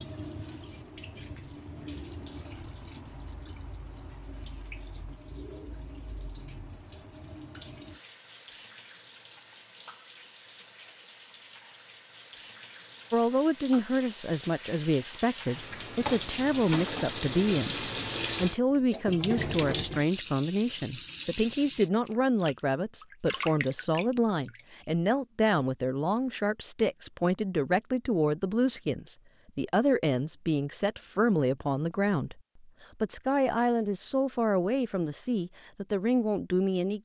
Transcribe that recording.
For although it didn't hurt us as much as we expected, it's a terrible mix-up to be in. Until we become used to our strange combination. The Pinkies did not run like rabbits, but formed a solid line and knelt down with their long, sharp sticks pointed directly toward the Blueskins, the other ends being set firmly upon the ground. "But Sky Island is so far away from the sea that the ring won't do me any